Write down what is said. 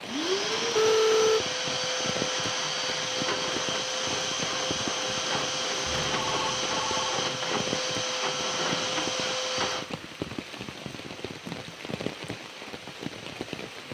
(no speech)